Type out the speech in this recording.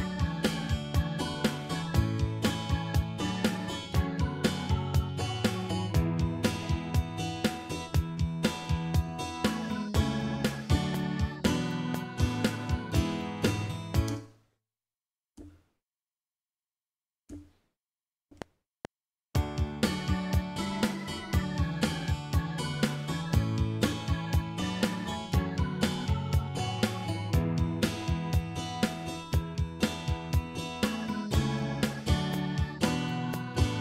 (no speech)